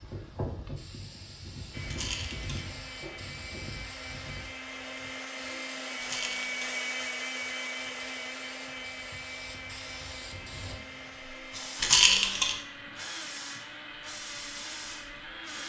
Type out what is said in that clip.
(no speech)